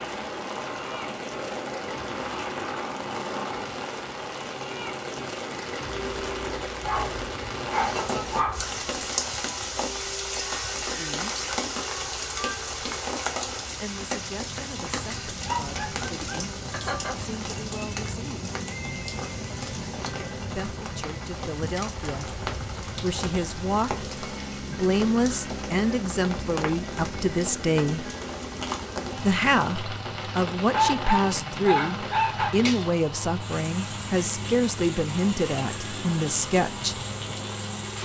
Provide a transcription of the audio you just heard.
And the suggestion of a second club with angels seemed to be well received. Bethel Church of Philadelphia, where she has walked blameless and exemplary up to this day. The half of what she passed through in the way of suffering has scarcely been hinted at in this sketch.